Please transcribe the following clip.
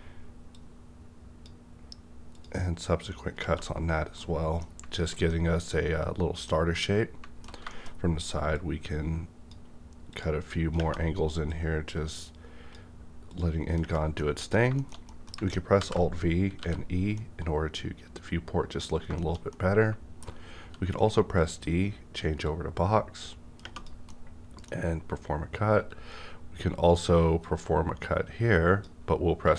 and subsequent cuts on that as well, just getting us a little starter shape. From the side we can cut a few more angles in here, just letting Ngon do its thing. We can press Alt V and E in order to get the viewport just looking a little bit better. We can also press D, change over to box, and perform a cut. We can also perform a cut here, but we'll press